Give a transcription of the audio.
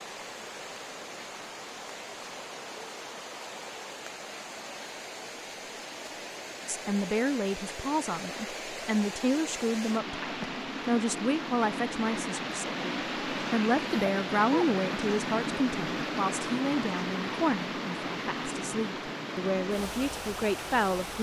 And the bear laid his paws on them, and the tailor screwed them up tight. "Now just wait while I fetch my scissors," said he, and left the bear growling away to his heart's content, whilst he lay down in the corner and fell fast asleep. Where ran a beautiful great fowl of